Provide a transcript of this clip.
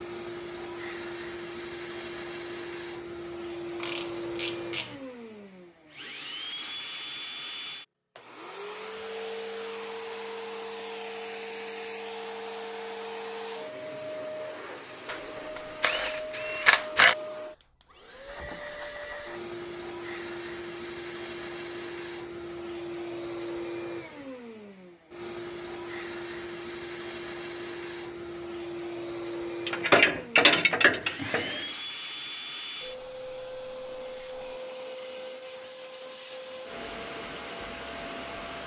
(no speech)